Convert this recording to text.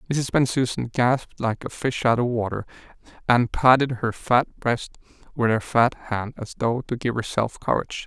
Mrs. Bensusan gasped like a fish out of water and patted her fat breast with her fat hand as though to give herself courage.